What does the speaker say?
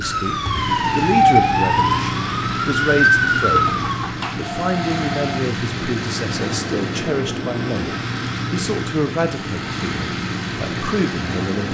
the leader of the revolution, was raised to the throne, but finding the memory of his predecessor still cherished by many, he sought to eradicate the feeling by proving the